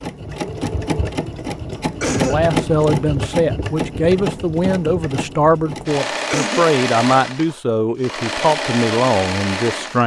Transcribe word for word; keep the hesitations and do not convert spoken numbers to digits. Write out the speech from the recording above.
The last sail had been set, which gave us the wind over the starboard quarter. I'm afraid I might do so if you talk to me long in this strain.